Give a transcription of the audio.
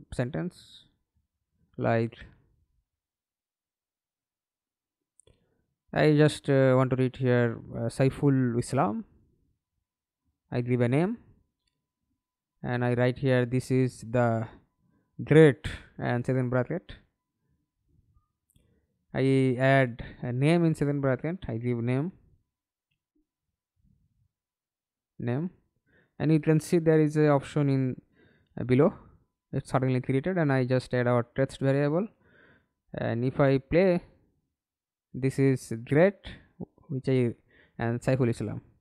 sentence like I just want to read here Saiful Islam. I give a name and I write here this is the great and 7 bracket. I add a name in 7 bracket. I give name, and you can see there is a option in below. It's suddenly created, and I just add our text variable. And if I play, this is great, which and Saiful Islam.